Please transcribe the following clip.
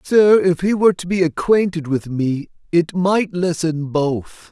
So if he were to be acquainted with me, it might lessen both.